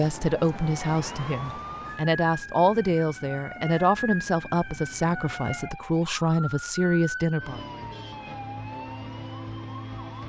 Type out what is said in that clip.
Guest had opened his house to him, and had asked all the Dales there, and had offered himself up as a sacrifice at the cruel shrine of a serious dinner party.